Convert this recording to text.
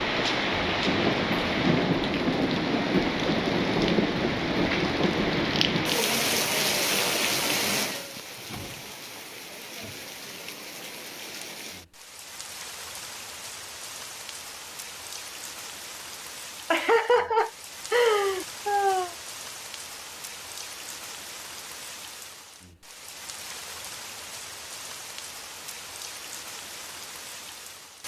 (no speech)